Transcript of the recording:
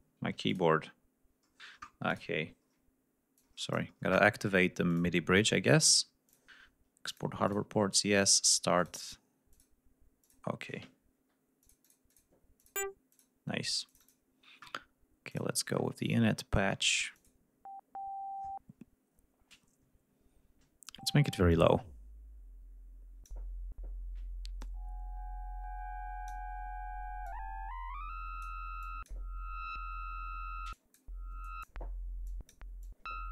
My keyboard. Okay. Sorry, gotta activate the MIDI bridge, I guess. Export hardware ports, yes. Start. Okay. Nice. Okay, let's go with the init patch. Let's make it very low.